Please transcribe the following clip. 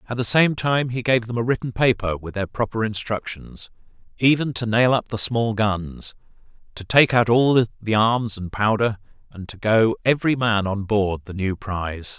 At the same time, he gave them a written paper with their proper instructions, even to nail up the small guns, to take out all the arms and powder, and to go every man on board the new prize.